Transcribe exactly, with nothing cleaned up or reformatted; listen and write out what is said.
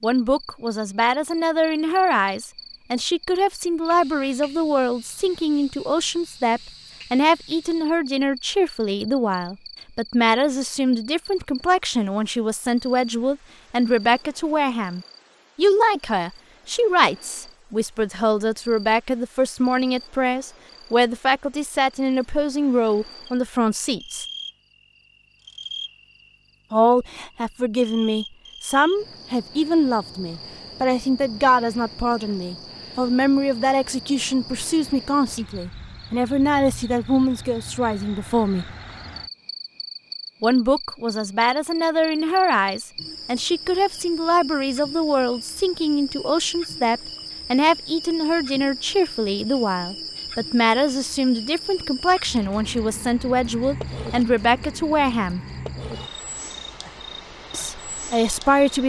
One book was as bad as another in her eyes, and she could have seen the libraries of the world sinking into ocean's depth and have eaten her dinner cheerfully the while. But matters assumed a different complexion when she was sent to Edgewood and Rebecca to Wareham. "You like her. She writes," whispered Huldah to Rebecca the first morning at prayers, where the faculty sat in an opposing row on the front seats. "All have forgiven me. Some have even loved me. But I think that God has not pardoned me, for the memory of that execution pursues me constantly, and every night I see that woman's ghost rising before me." One book was as bad as another in her eyes, and she could have seen the libraries of the world sinking into ocean's depth and have eaten her dinner cheerfully the while. But matters assumed a different complexion when she was sent to Edgewood and Rebecca to Wareham. "I aspire to be